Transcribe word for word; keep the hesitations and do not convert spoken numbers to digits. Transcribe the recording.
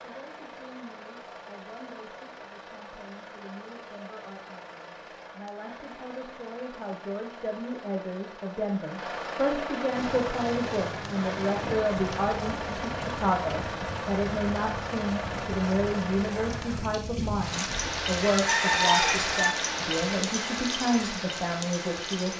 Today fifteen minutes are one basic of the campaign for the new Denver Art Cafe, and I like to tell the story of how George W. Eggers of Denver first began to apply the book when the director of the Art Institute Chicago, that it may not seem to the merely university type of mind a work that lost its depth. Dear, that he should be kind to the family of which he was